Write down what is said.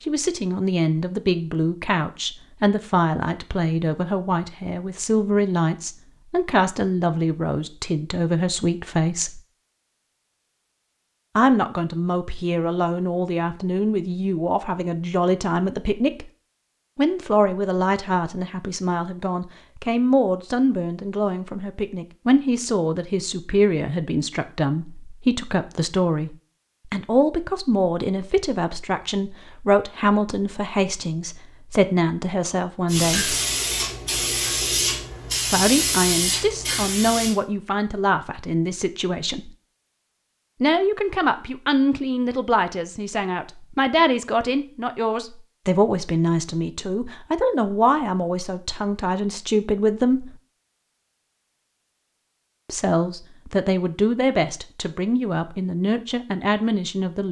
She was sitting on the end of the big blue couch, and the firelight played over her white hair with silvery lights and cast a lovely rose tint over her sweet face. "I'm not going to mope here alone all the afternoon with you off having a jolly time at the picnic." When Florrie, with a light heart and a happy smile, had gone, came Maud, sunburned and glowing from her picnic. When he saw that his superior had been struck dumb, he took up the story. "And all because Maud, in a fit of abstraction, wrote Hamilton for Hastings," said Nan to herself one day. "Cloudy, I insist on knowing what you find to laugh at in this situation." "Now you can come up, you unclean little blighters," he sang out. "My daddy's got in, not yours." "They've always been nice to me too. I don't know why I'm always so tongue-tied and stupid with them." Themselves that they would do their best to bring you up in the nurture and admonition of the